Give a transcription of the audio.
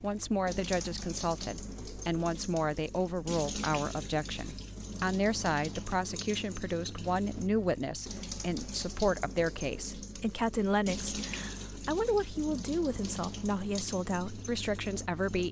Once more the judges consulted, and once more they overruled our objection. On their side, the prosecution produced one new witness in support of their case. And Captain Lennox, I wonder what he will do with himself now he has sold out. Restrictions ever be